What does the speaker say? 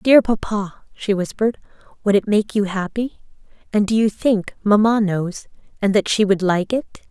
"Dear Papa," she whispered, "would it make you happy? And do you think Mamma knows, and that she would like it?"